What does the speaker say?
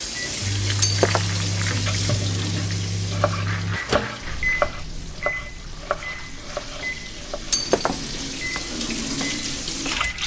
(no speech)